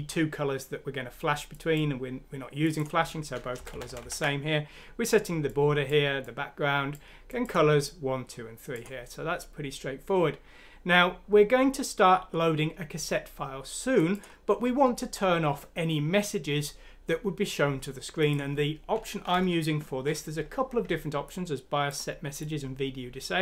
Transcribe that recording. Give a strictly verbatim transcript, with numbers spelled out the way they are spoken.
two colors that we're going to flash between, and we're, we're not using flashing, so both colors are the same here. We're setting the border here, the background, and colors one, two, and three here. So that's pretty straightforward. Now we're going to start loading a cassette file soon, but we want to turn off any messages that would be shown to the screen, and the option I'm using for this, there's a couple of different options as BIOS set messages and V D U disable.